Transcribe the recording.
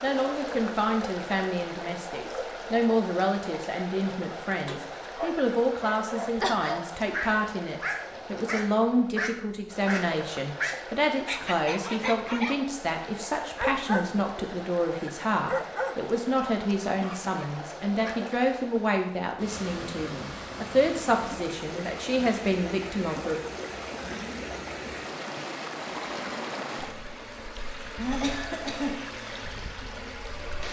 No longer confined to the family and domestics, no more the relatives and intimate friends, people of all classes and kinds take part in it. It was a long, difficult examination, but at its close he felt convinced that, if such passions knocked at the door of his heart, it was not at his own summons, and that he drove them away without listening to them. A third supposition, that she has been the victim of the